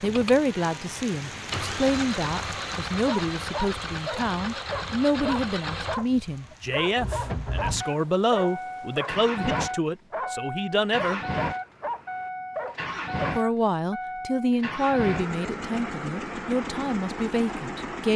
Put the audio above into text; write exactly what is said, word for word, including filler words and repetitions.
They were very glad to see him, explaining that, as nobody was supposed to be in town, nobody had been asked to meet him. J F, and a score below, with a clove hitched to it, so he done ever. For a while, till the inquiry be made at Tankerville, your time must be vacant.